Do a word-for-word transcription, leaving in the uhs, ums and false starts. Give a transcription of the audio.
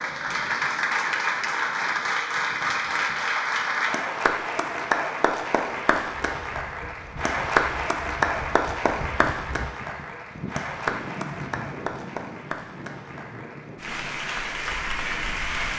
(no speech)